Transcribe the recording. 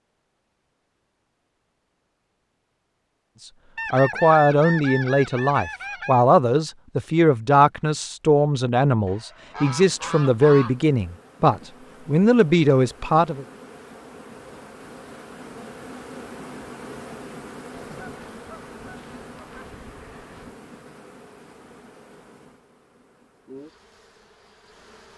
are acquired only in later life, while others, the fear of darkness, storms, and animals, exist from the very beginning. But when the libido is part of it,